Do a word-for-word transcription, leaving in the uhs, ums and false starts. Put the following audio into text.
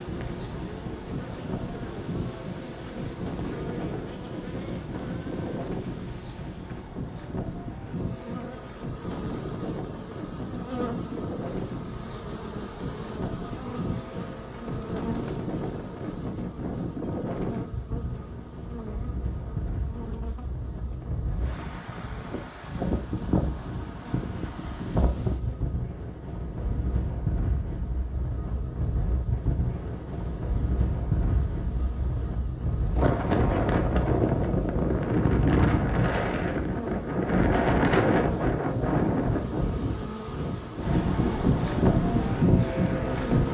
(no speech)